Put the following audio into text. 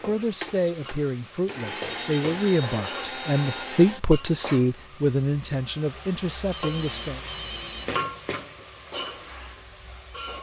Further stay appearing fruitless, they were re-embarked, and the fleet put to sea with an intention of intercepting the Spanish.